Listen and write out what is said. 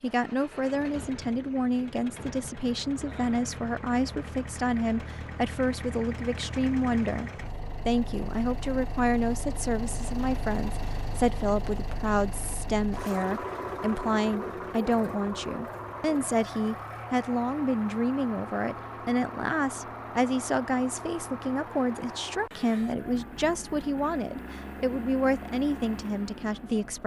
He got no further in his intended warning against the dissipations of Venice, for her eyes were fixed on him, at first with a look of extreme wonder. "Thank you. I hope to require no such services of my friends," said Philip with a proud, stern air, implying, "I don't want you." Then, said he, had long been dreaming over it, and at last, as he saw Guy's face looking upwards, it struck him that it was just what he wanted. It would be worth anything to him to catch the expression